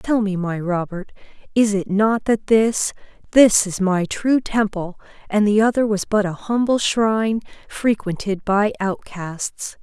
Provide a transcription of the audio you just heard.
Tell me, my Robert, is it not that this is my true temple, and the other was but a humble shrine frequented by outcasts?